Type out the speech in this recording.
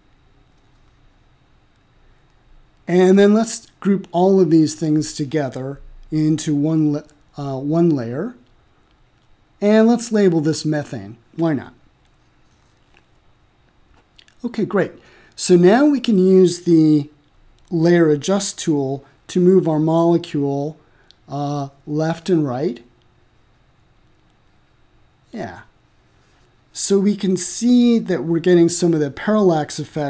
And then let's group all of these things together into one layer. And let's label this methane. Why not? Okay, great. So now we can use the layer adjust tool to move our molecule left and right. Yeah. So we can see that we're getting some of the parallax effect